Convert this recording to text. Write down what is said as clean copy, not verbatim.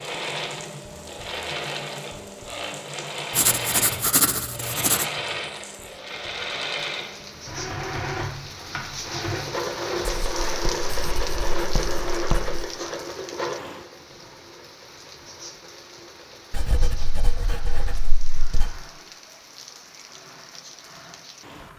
(no speech)